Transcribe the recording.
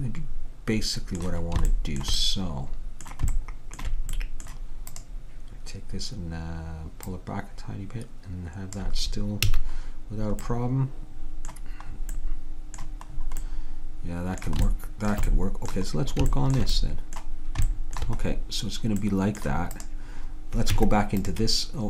basically what I want to do. So take this and pull it back a tiny bit and have that still without a problem. Yeah, that can work. That could work. Okay, so let's work on this then. Okay, so it's going to be like that. Let's go back into this. Oh,